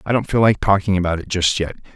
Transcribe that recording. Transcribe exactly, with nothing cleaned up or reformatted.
I don't feel like talking about it just yet.